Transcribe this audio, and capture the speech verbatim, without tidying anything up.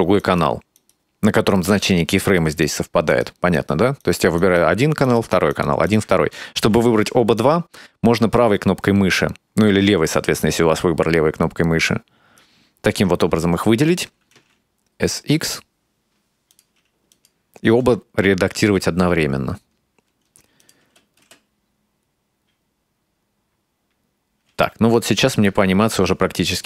другой канал, на котором значение кейфрейма здесь совпадает. Понятно, да? То есть я выбираю один канал, второй канал, один, второй. Чтобы выбрать оба два, можно правой кнопкой мыши, ну или левой, соответственно, если у вас выбор левой кнопкой мыши, таким вот образом их выделить. эс икс. И оба редактировать одновременно. Так, ну вот сейчас мне по анимации уже практически